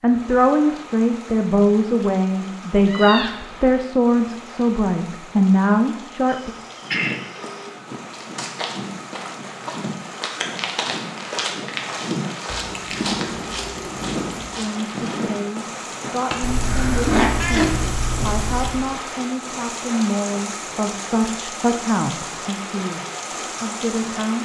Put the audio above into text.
and throwing straight their bows away, they grasped their swords so bright, and now sharp. Scotland and Britain, I have not any captain more of such account as he, of good account.